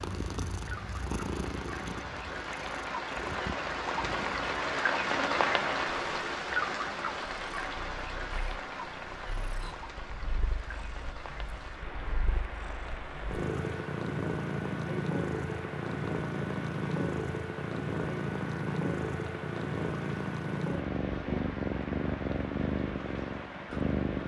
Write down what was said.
(no speech)